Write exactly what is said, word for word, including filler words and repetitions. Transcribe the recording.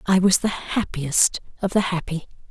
I was the happiest of the happy.